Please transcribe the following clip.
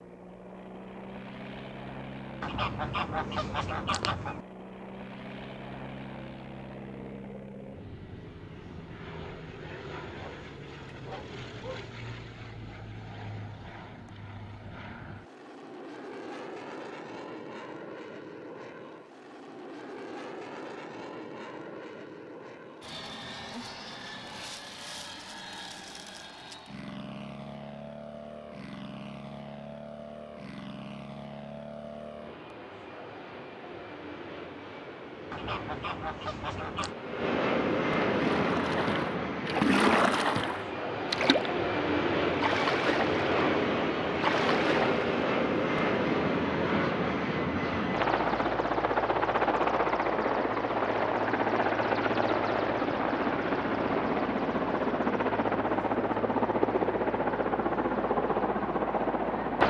(no speech)